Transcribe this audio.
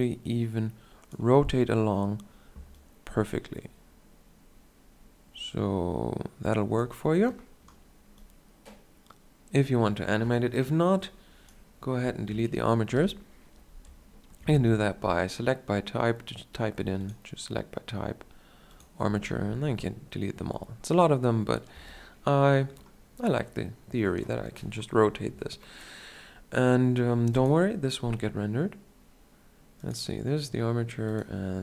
even rotate along perfectly. So that'll work for you if you want to animate it. If not, go ahead and delete the armatures. You can do that by select by type, just type it in, just select by type, armature, and then you can delete them all. It's a lot of them, but I like the theory that I can just rotate this. And don't worry, this won't get rendered. Let's see, there's the armature, and